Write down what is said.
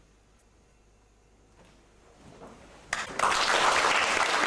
(no speech)